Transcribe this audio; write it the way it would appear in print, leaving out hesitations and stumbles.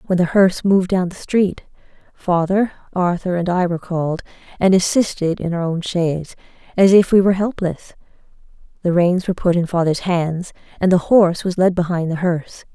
When the hearse moved down the street, Father, Arthur, and I were called, and assisted in our own chaise, as if we were helpless. The reins were put in Father's hands, and the horse was led behind the hearse.